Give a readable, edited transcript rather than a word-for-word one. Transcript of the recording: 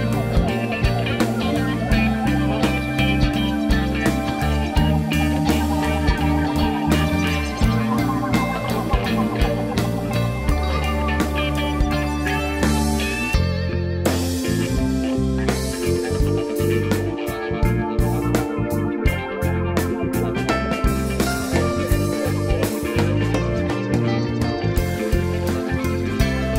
(no speech)